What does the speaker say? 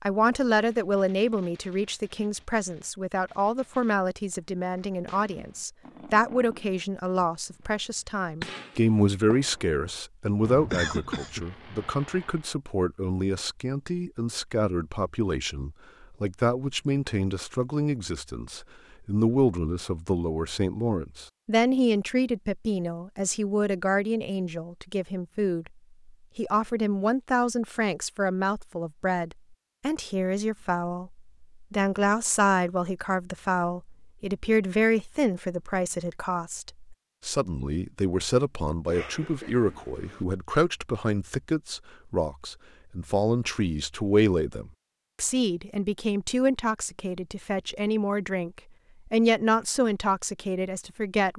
I want a letter that will enable me to reach the king's presence without all the formalities of demanding an audience. That would occasion a loss of precious time. Game was very scarce, and without agriculture, the country could support only a scanty and scattered population, like that which maintained a struggling existence in the wilderness of the lower St. Lawrence. Then he entreated Peppino, as he would a guardian angel, to give him food. He offered him 1,000 francs for a mouthful of bread. "And here is your fowl." Danglars sighed while he carved the fowl. It appeared very thin for the price it had cost. Suddenly they were set upon by a troop of Iroquois who had crouched behind thickets, rocks, and fallen trees to waylay them. And became too intoxicated to fetch any more drink, and yet not so intoxicated as to forget